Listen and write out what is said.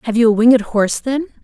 Have you a winged horse, then?